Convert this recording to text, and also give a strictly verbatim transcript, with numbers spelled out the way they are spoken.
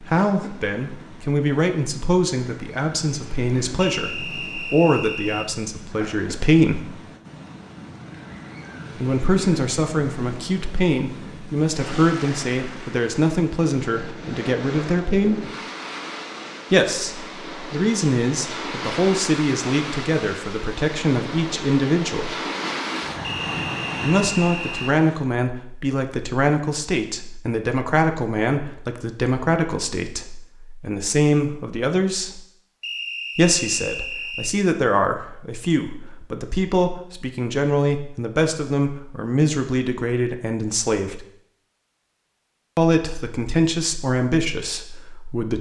How, then, can we be right in supposing that the absence of pain is pleasure, or that the absence of pleasure is pain? And when persons are suffering from acute pain, you must have heard them say that there is nothing pleasanter than to get rid of their pain? Yes, the reason is that the whole city is leagued together for the protection of each individual. Must not the tyrannical man be like the tyrannical state, and the democratical man like the democratical state, and the same of the others? Yes, he said, I see that there are, a few, but the people, speaking generally, and the best of them, are miserably degraded and enslaved. Call it the contentious or ambitious. Would the